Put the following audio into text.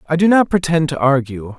I do not pretend to argue